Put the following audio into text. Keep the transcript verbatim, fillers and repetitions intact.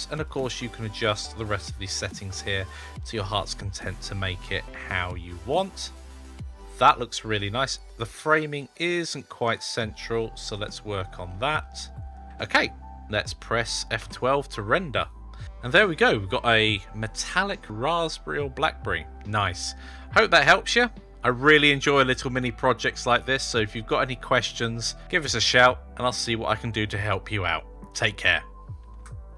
and of course you can adjust the rest of these settings here to your heart's content to make it how you want. That looks really nice. The framing isn't quite central, so let's work on that. Okay, let's press F twelve to render. And there we go, we've got a metallic raspberry or blackberry. Nice. Hope that helps you. I really enjoy little mini projects like this, so if you've got any questions, give us a shout and I'll see what I can do to help you out. Take care.